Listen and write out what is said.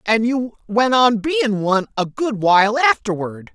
And you went on being one a good while afterward.